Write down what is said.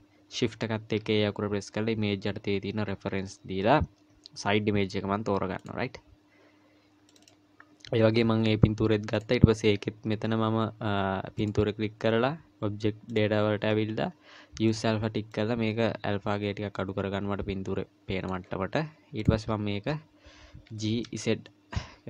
shift එකත් එක්ක ඒ අකුර press කරලා image එකට තියෙන reference දීලා side image එක මම තෝරගන්නවා right. ඒ වගේ මම මේ පින්තූරෙත් ගත්තා. ඊට පස්සේ ඒකෙත් මෙතන මම පින්තූරේ click කරලා object data වලට ඇවිල්ලා use alpha tick කරලා මේක alpha ගේ ටිකක් අඩු කරගන්න මට පින්තූරේ පේන මට්ටමට. ඊට පස්සේ මම මේක GZ